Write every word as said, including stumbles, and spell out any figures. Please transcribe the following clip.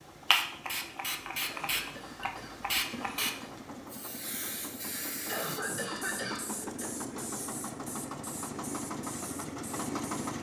(no speech)